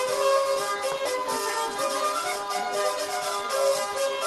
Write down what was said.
(no speech)